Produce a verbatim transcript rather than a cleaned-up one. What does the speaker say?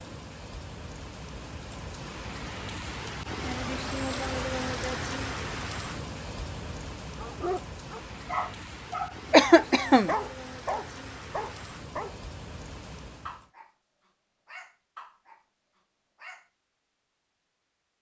(no speech)